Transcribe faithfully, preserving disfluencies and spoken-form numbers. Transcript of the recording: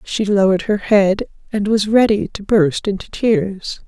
She lowered her head and was ready to burst into tears.